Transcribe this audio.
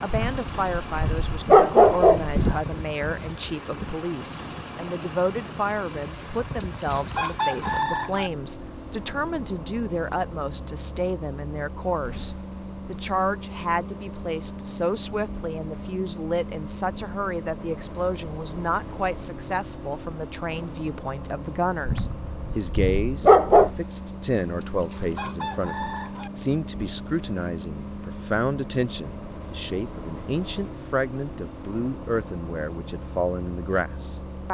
A band of firefighters was quickly organized by the mayor and chief of police, and the devoted firemen put themselves in the face of the flames, determined to do their utmost to stay them in their course. The charge had to be placed so swiftly and the fuse lit in such a hurry that the explosion was not quite successful from the trained viewpoint of the gunners. His gaze, fixed 10 or 12 paces in front of him, seemed to be scrutinizing with profound attention the shape of an ancient fragment of blue earthenware which had fallen in the grass.